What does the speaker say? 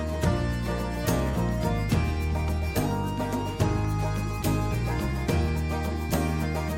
(no speech)